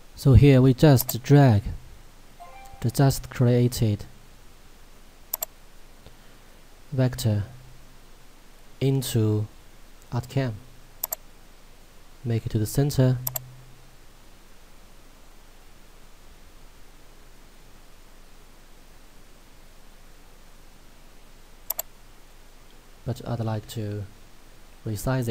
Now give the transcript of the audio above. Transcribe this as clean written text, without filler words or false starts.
So here we just drag the just created vector into ArtCam, make it to the center, but I'd like to resize it.